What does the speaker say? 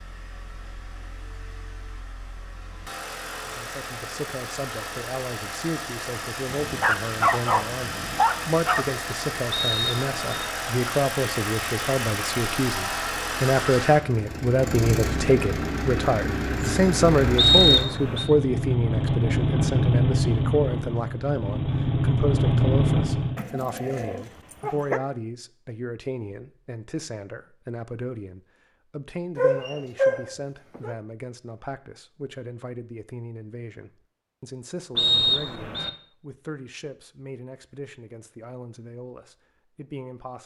The Sickar subject for allies of Syracuse as was revolted from her and joined their army, marched against the Sickar town Emesa, the acropolis of which was held by the Syracusans, and after attacking it without being able to take it, retired. The same summer, the Aetolians, who before the Athenian expedition had sent an embassy to Corinth and Lacedaemon, composed of Telephus, an Ophionian, Boreades, a Eurytanian, and Tisander, an Apodotian, obtained that an army should be sent them against Naupactus, which had invited the Athenian invasion. In Sicily, the Rhegians, with 30 ships, made an expedition against the islands of Aeolus, it being impossible